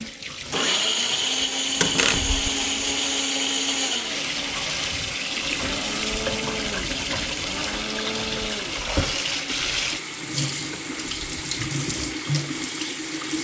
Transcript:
(no speech)